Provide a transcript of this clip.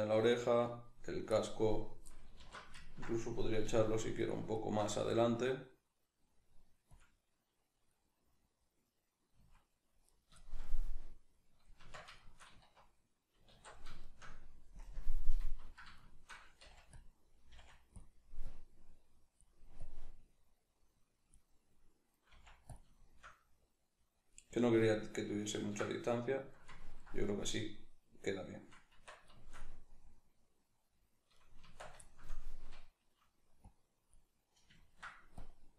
en la oreja, el casco, incluso podría echarlo si quiero un poco más adelante. Que no quería que tuviese mucha distancia, yo creo que así queda bien.